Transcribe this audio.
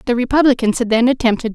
The Republicans had then attempted